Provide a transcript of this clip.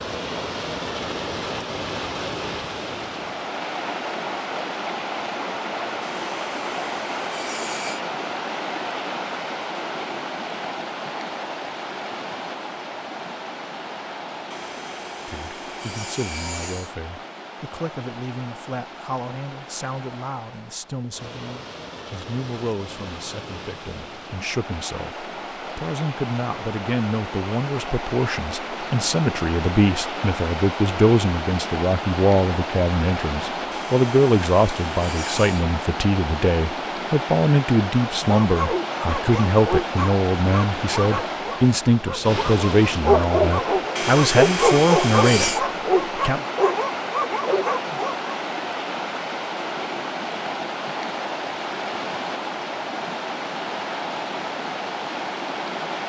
Considering my welfare. The click of it leaving the flat, hollow handle sounded loud in the stillness of the room. As Numa rose from his second victim and shook himself, Tarzan could not but again note the wondrous proportions and symmetry of the beast. Smith Oldwick was dozing against the rocky wall of the cavern entrance, while the girl, exhausted by the excitement and fatigue of the day, had fallen into a deep slumber. "I couldn't help it, old man," he said. "Instinct of self-preservation and all that. I was headed for Nareda.